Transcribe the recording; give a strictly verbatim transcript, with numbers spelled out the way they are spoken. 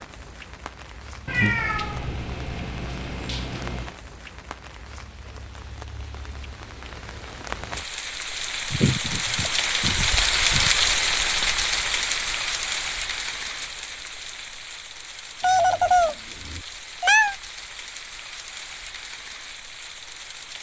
(no speech)